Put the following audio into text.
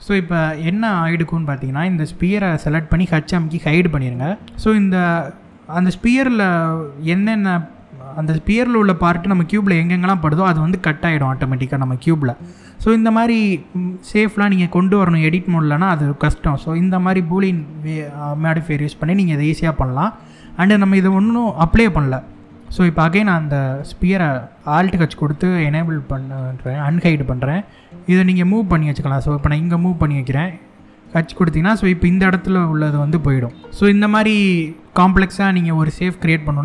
So இப்போ என்ன ஆகிடுக்குன்னு பார்த்தீங்கன்னா, இந்த ஸ்பியரை செலக்ட் பண்ணி ஹச்எம்கி ஹைடு பண்ணிடுங்க. ஸோ அந்த ஸ்பியரில் என்னென்ன அந்த ஸ்பியரில் உள்ள பார்ட்டு நம்ம க்யூப்பில் எங்கெங்கெல்லாம் படுதோ அது வந்து கட் ஆகிடும் ஆட்டோமேட்டிக்காக நம்ம க்யூப்பில். ஸோ இந்த மாதிரி சேஃப்லாம் நீங்கள் கொண்டு வரணும் எடிட் மோட்லனா அது கஷ்டம். ஸோ இந்த மாதிரி பூலியன் மாடிஃபையர் யூஸ் பண்ணி நீங்கள் இதை ஈஸியாக பண்ணலாம். அண்டு நம்ம இதை ஒன்றும் அப்ளை பண்ணல. ஸோ இப்போ அகைன் அந்த ஸ்பியரை ஆல்ட் ஹச் கொடுத்து எனேபிள் பண்ணுறேன், அன்ஹைடு பண்ணுறேன். இதை நீங்கள் மூவ் பண்ணி வச்சுக்கலாம். ஸோ இப்போ நான் இங்கே மூவ் பண்ணி வைக்கிறேன், ஹச் கொடுத்தீங்கன்னா ஸோ இப்போ இந்த இடத்துல உள்ளது வந்து போயிடும். ஸோ இந்த மாதிரி காம்ப்ளெக்ஸாக நீங்கள் ஒரு சேஃப் க்ரியேட் பண்ணணும்.